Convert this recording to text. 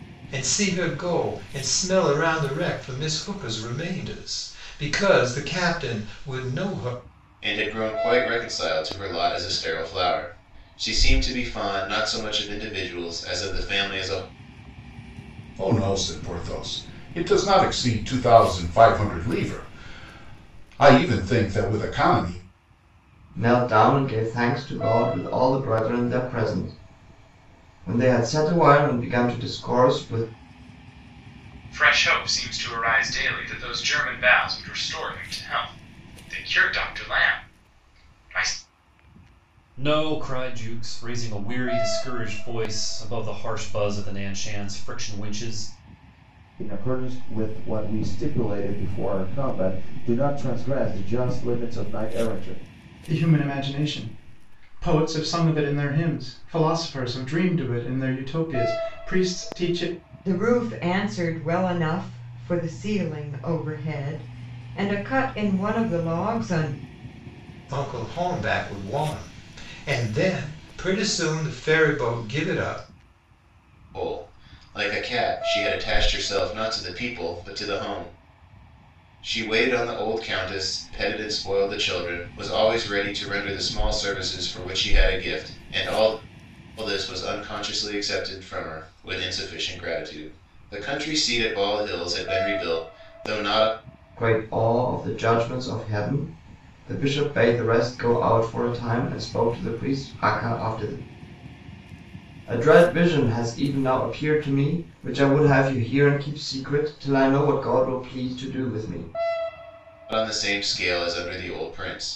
and see her go and smell around the wreck for Miss Hooker's remainders, because the captain would know her, and had grown quite reconciled to her lot as a sterile flower. She seemed to be fond not so much of individuals as of the family as a whole. Oh no, said Porthos, it does not exceed 2,500 livres. I even think that with economy. Knelt down and gave thanks to God with all the brethren there present. When they had sat a while and began to discourse with fresh hope seems to arise daily that those German baths would restore him to health. They cured Dr. Lamb. No, cried Jukes, raising a weary, discouraged voice above the harsh buzz of the Nanshan's friction winches. In accordance with what we stipulated before our combat, do not transgress the just limits of knight-errantry. The human imagination. Poets have sung of it in their hymns. Philosophers have dreamed of it in their utopias. Priests teach it. The roof answered well enough for the ceiling overhead, and a cut in one of the logs on Uncle Hornback would warn him. And then, pretty soon, the ferry boat give it up. Oh, like a cat, she had attached herself not to the people, but to the home. She waited on the old countess, petted and spoiled the children, was always ready to render the small services for which she had a gift, and all this was unconsciously accepted from her with insufficient gratitude. The country seat at Ball Hills had been rebuilt, though not great awe of the judgments of heaven. The bishop bade the rest go out for a time and spoke to the priest Akka after them. A dread vision has even now appeared to me, which I would have you hear and keep secret, till I know what God will please to do with me. On the same scale as under the old prince.